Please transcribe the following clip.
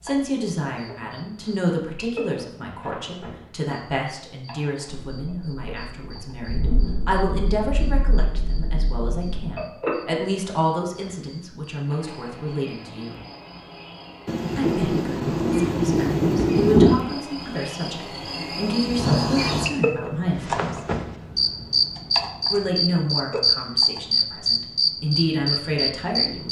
Since you desire, madam, to know the particulars of my courtship to that best and dearest of women whom I afterwards married, I will endeavor to recollect them as well as I can, at least all those incidents which are most worth relating to you. I beg, good madams, you would talk on some other subject, and give yourself no concern about my affairs. Relate no more of the conversation at present. Indeed, I am afraid I tire you